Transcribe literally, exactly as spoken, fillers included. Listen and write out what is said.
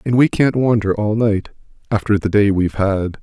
and we can't wander all night after the day we've had.